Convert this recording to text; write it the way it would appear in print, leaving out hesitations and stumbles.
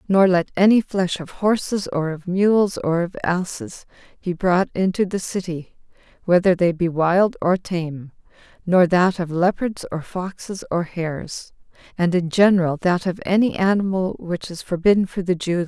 Nor let any flesh of horses or of mules or of asses be brought into the city, whether they be wild or tame, nor that of leopards or foxes or hares, and in general that of any animal which is forbidden for the Jews